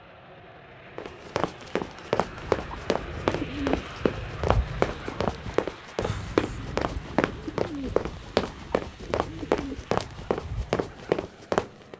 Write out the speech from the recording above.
(no speech)